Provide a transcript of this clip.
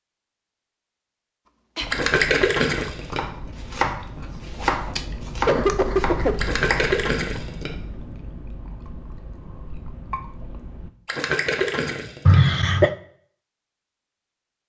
(no speech)